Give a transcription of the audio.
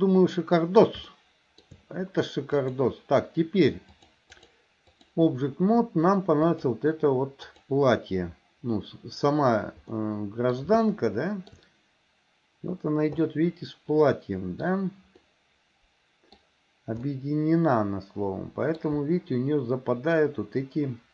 Думаю, шикардос. Это шикардос. Так, теперь Object Mode нам понадобится вот это вот платье. Ну, сама гражданка, да? Вот она идет, видите, с платьем, да? Объединена она словом. Поэтому, видите, у нее западают вот эти